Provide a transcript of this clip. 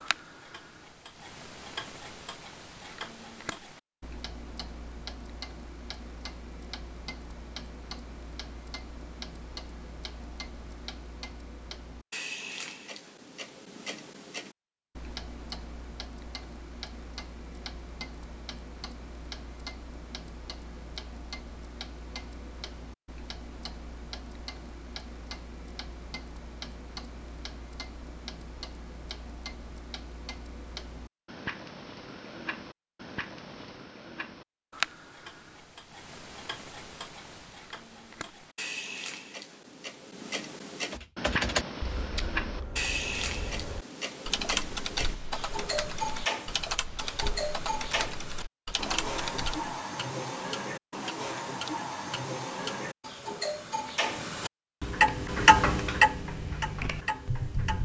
(no speech)